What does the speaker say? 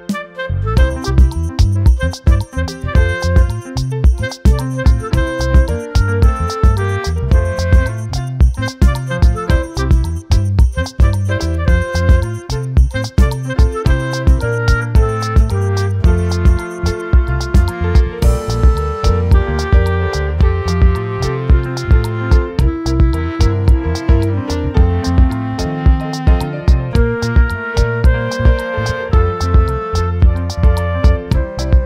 (no speech)